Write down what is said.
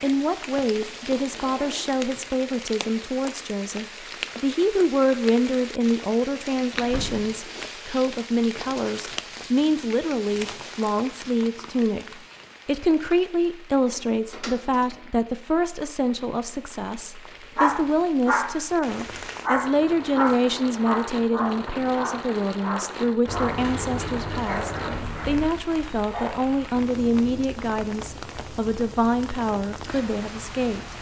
In what ways did his father show his favoritism towards Joseph? The Hebrew word rendered in the older translations, coat of many colors, means literally long-sleeved tunic. It concretely illustrates the fact that the first essential of success is the willingness to serve. As later generations meditated on the perils of the wilderness through which their ancestors passed, they naturally felt that only under the immediate guidance of a divine power could they have escaped.